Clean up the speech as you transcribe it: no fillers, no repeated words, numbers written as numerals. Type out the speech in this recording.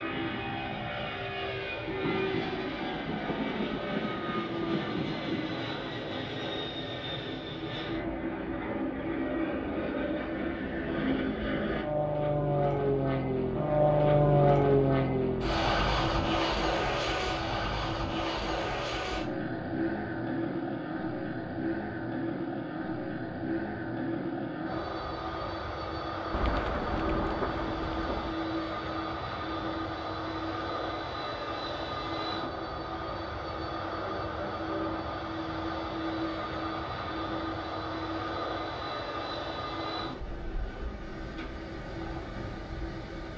(no speech)